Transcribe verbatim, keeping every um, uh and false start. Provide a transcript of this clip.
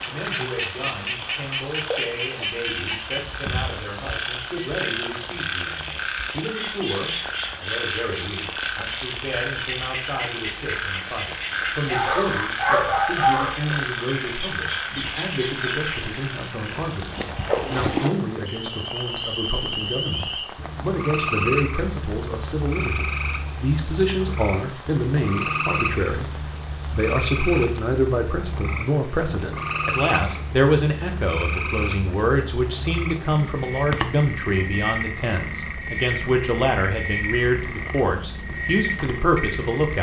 Men who had guns, Kimball, Shea, and Davy, fetched them out of their huts and stood ready to receive the enemy. Even the poor, and they were very weak, hunched his bed and came outside to assist in the fight. From the observers, the Steve and the Rosa Congress, the advocates of despotism have found arguments, not only against the forms of Republican government, but against the very principles of civil liberty. These positions are, in the main, arbitrary. They are supported neither by principle nor precedent. At last, there was an echo of the closing words which seemed to come from a large gum tree beyond the tents, against which a ladder had been reared to the forts, used for the purpose of a lookout.